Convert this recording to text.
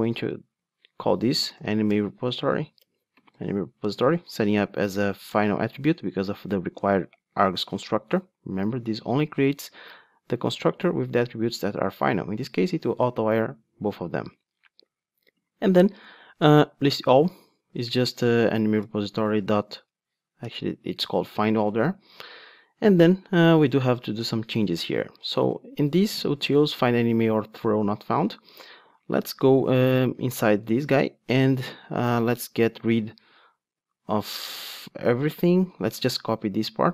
going to call this enemy repository, setting up as a final attribute because of the required args constructor. Remember, this only creates the constructor with the attributes that are final. In this case, it will auto-hire both of them. And then list all is just enemy repository dot, actually it's called find all there. And then we do have to do some changes here. So in these utils, find enemy or throw not found, let's go inside this guy and let's get rid of everything. Let's just copy this part